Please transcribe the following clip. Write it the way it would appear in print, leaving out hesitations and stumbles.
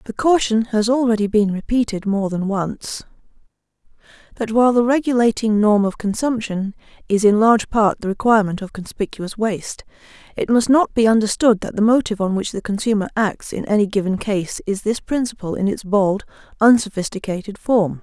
The caution has already been repeated more than once, that while the regulating norm of consumption is in large part the requirement of conspicuous waste, it must not be understood that the motive on which the consumer acts in any given case is this principle in its bald, unsophisticated form.